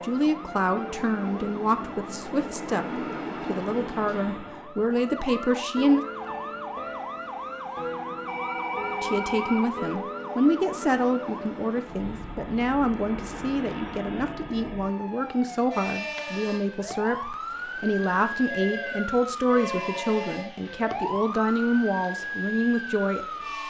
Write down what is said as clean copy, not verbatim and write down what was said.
Julia Cloud turned and walked with swift step to the little parlor where lay the paper she had taken with him. "When we get settled, you can order things, but now I'm going to see that you get enough to eat while you're working so hard. Real maple syrup." And he laughed and ate and told stories with the children, and kept the old dining room walls ringing with joy